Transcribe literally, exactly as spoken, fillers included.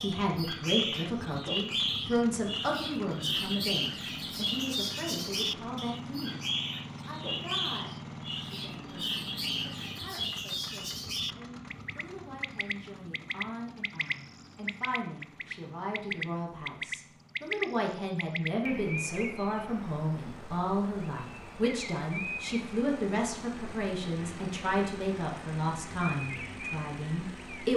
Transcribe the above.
He had with great difficulty thrown some ugly words upon the bank, and he was afraid they would fall back in. I forgot. The little white hen journeyed on and on, and finally she arrived at the royal palace. The little white hen had never been so far from home in all her life. Which done, she flew at the rest of her preparations and tried to make up for lost time, dragging